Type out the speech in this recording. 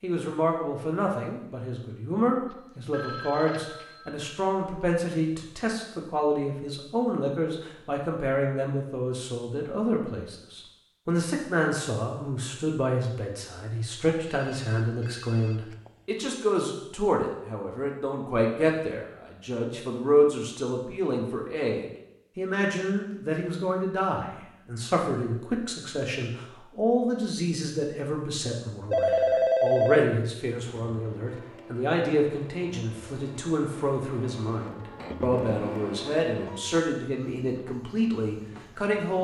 He was remarkable for nothing but his good humor, his love of cards, and a strong propensity to test the quality of his own liquors by comparing them with those sold at other places. When the sick man saw who stood by his bedside, he stretched out his hand and exclaimed, "It just goes toward it, however, it don't quite get there, I judge, for the roads are still appealing for aid." He imagined that he was going to die, and suffered in quick succession all the diseases that ever beset mortal man. Already his fears were on the alert, and the idea of contagion flitted to and fro through his mind. He brought that over his head and inserted him in it completely, cutting holes